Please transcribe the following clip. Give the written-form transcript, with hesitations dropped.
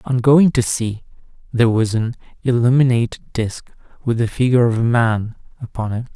On going to see, there was an illuminated disc with the figure of a man upon it.